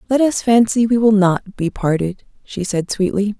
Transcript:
"Let us fancy we will not be parted," she said sweetly.